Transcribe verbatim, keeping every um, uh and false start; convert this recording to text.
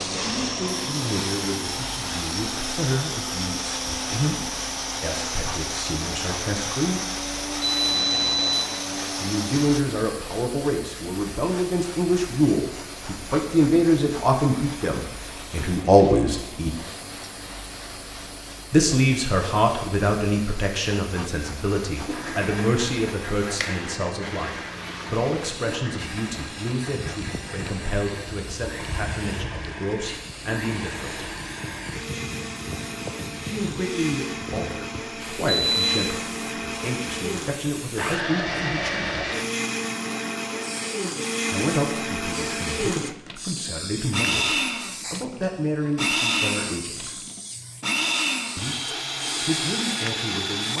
New Zealanders are a powerful race who are rebelling against English rule, who fight the invaders and often beat them, and who always eat. This leaves her heart without any protection of insensibility, at the mercy of the hurts and insults of life. But all expressions of beauty lose their truth when compelled to accept the patronage of the gross and the indifferent. She is greatly altered, quiet and gentle, anxious and affectionate with her husband and her child. I went out from Saturday to Monday about that matter in the chief on our agents. His really answer was a